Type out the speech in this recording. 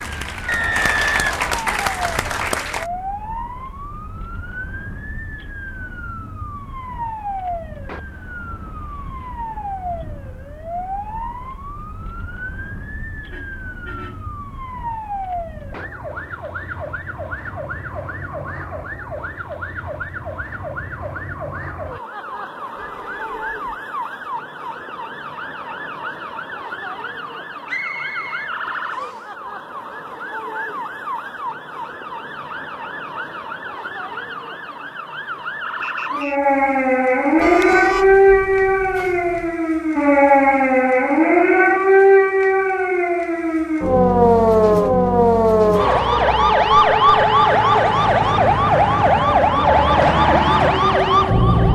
(no speech)